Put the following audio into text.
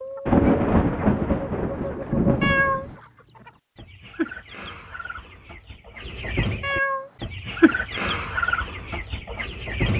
(no speech)